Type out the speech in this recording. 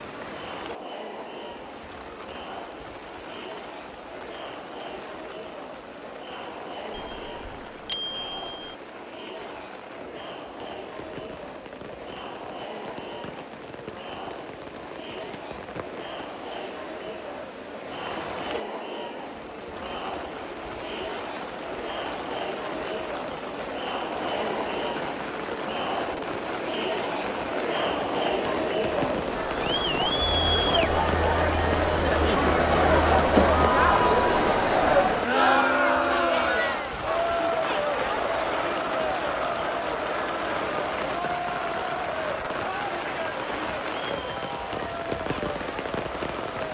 (no speech)